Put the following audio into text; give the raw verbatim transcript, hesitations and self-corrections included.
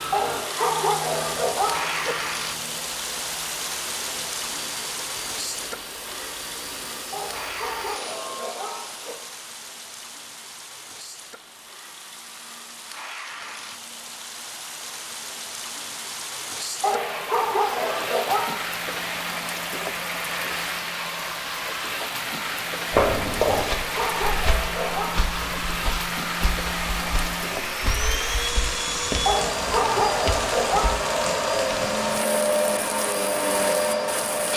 (no speech)